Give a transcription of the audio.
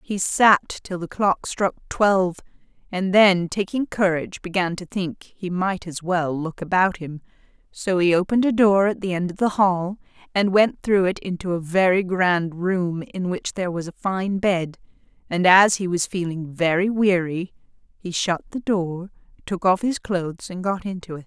He sat till the clock struck 12, and then, taking courage, began to think he might as well look about him. So he opened a door at the end of the hall, and went through it into a very grand room in which there was a fine bed, and as he was feeling very weary, he shut the door, took off his clothes, and got into it.